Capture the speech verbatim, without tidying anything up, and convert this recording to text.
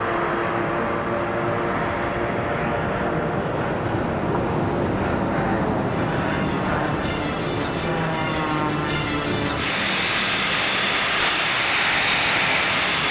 (no speech)